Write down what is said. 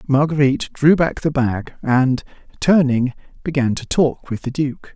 Marguerite drew back the bag and, turning, began to talk with the Duke.